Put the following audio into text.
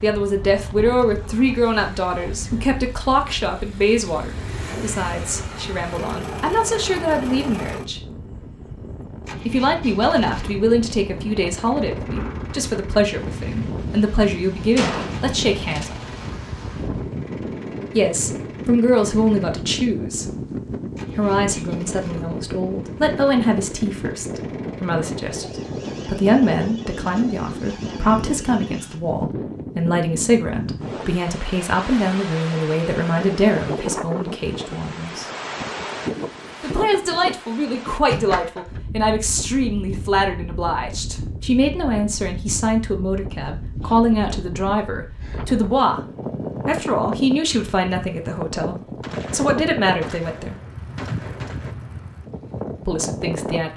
The other was a deaf widower with 3 grown-up daughters who kept a clock shop in Bayswater. Besides, she rambled on, I'm not so sure that I believe in marriage. If you like me well enough to be willing to take a few days holiday with me, just for the pleasure of the thing, and the pleasure you'll be giving me, let's shake hands on it. Yes, from girls who only got to choose. Her eyes had grown suddenly almost old. Let Owen have his tea first, her mother suggested. But the young man, declining the offer, propped his gun against the wall, and lighting a cigarette, began to pace up and down the room in a way that reminded Darrow of his own caged wanderings. The plan's delightful, really quite delightful, and I'm extremely flattered and obliged. She made no answer, and he signed to a motor cab, calling out to the driver, to the Bois. After all, he knew she would find nothing at the hotel, so what did it matter if they went there? Pullis of things theatrical.